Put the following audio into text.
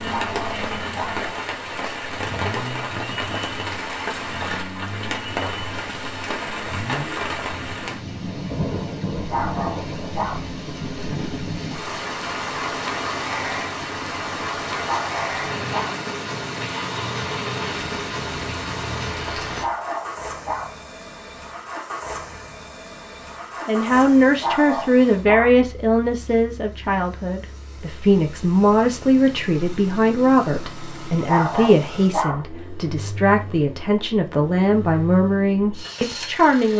And how nursed her through the various illnesses of childhood. The Phoenix modestly retreated behind Robert, and Anthea hastened to distract the attention of the lamb by murmuring, "It's charming,